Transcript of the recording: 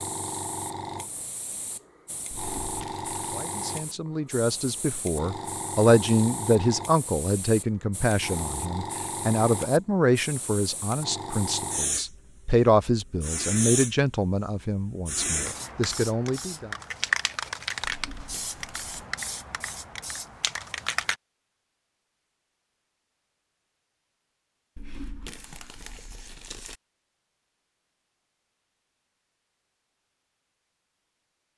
Quite as handsomely dressed as before, alleging that his uncle had taken compassion on him, and out of admiration for his honest principles, paid off his bills and made a gentleman of him once more. This could only be done.